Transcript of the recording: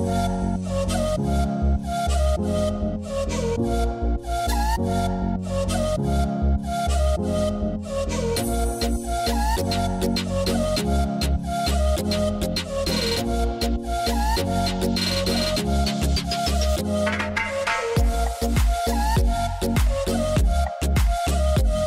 (no speech)